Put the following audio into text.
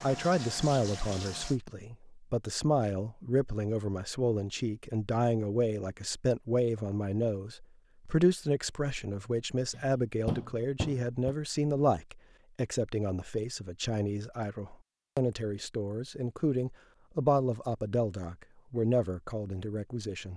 I tried to smile upon her sweetly, but the smile, rippling over my swollen cheek and dying away like a spent wave on my nose, produced an expression of which Miss Abigail declared she had never seen the like, excepting on the face of a Chinese idol. Sanitary stores, including a bottle of Apadeldoc, were never called into requisition.